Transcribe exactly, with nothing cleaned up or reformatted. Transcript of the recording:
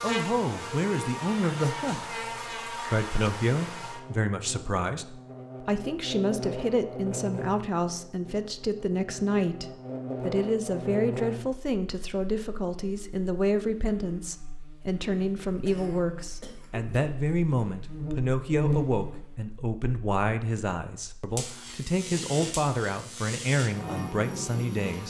"Oh ho, where is the owner of the hut?" cried Pinocchio, very much surprised. "I think she must have hid it in some outhouse and fetched it the next night. But it is a very dreadful thing to throw difficulties in the way of repentance and turning from evil works." At that very moment, Pinocchio awoke and opened wide his eyes, to take his old father out for an airing on bright sunny days.